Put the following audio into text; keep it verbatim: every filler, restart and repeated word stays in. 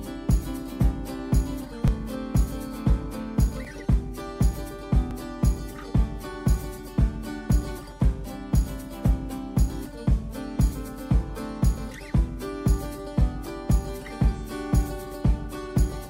(no speech)